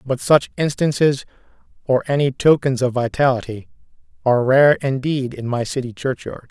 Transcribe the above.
but such instances or any tokens of vitality are rare indeed in my city churchyard.